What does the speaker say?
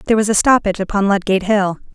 There was a stoppage upon Ludgate Hill.